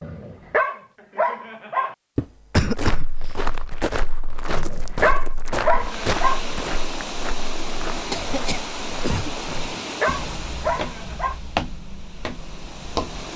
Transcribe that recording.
(no speech)